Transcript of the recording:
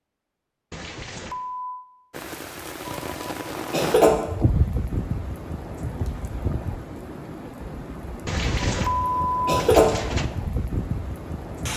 (no speech)